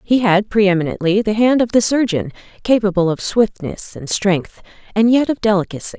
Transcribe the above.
He had preeminently the hand of the surgeon, capable of swiftness and strength, and yet of delicacy.